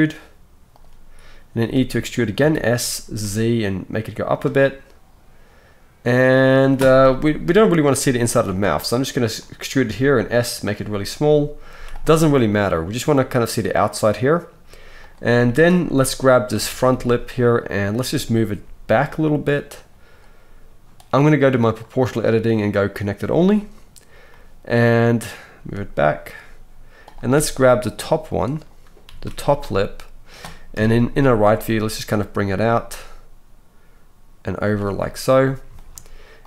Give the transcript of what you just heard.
and then E to extrude again, S, Z, and make it go up a bit. And we don't really want to see the inside of the mouth, so I'm just going to extrude it here and S, make it really small. Doesn't really matter, we just want to kind of see the outside here. And then let's grab this front lip here and let's just move it back a little bit. I'm going to go to my proportional editing and go connected only. And move it back. And let's grab the top one, the top lip. And in our right view, let's just kind of bring it out and over like so.